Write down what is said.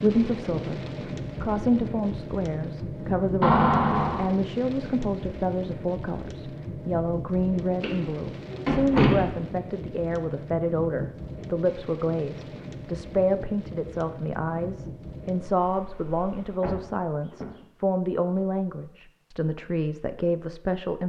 Ribbons of silver, crossing to form squares, covered the ribbon, and the shield was composed of feathers of 4 colors, yellow, green, red, and blue. Soon the breath infected the air with a fetid odor. The lips were glazed. Despair painted itself in the eyes, and sobs, with long intervals of silence, formed the only language. In the trees that gave the special